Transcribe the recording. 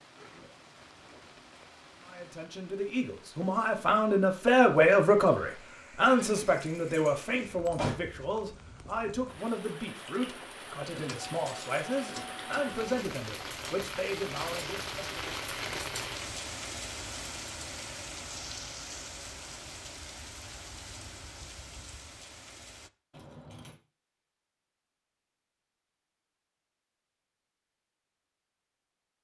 Attention to the eagles, whom I found in a fair way of recovery, and suspecting that they were faint for want of victuals, I took one of the beef fruit, cut it into small slices, and presented them with, which they devoured with.